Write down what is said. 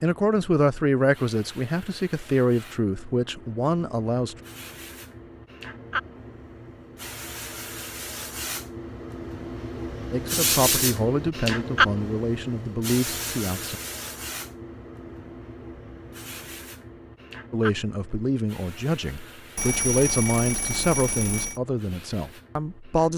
In accordance with our 3 requisites, we have to seek a theory of truth, which, 1, allows... makes it a property wholly dependent upon the relation of the beliefs to outside. Relation of believing or judging, which relates a mind to several things other than itself.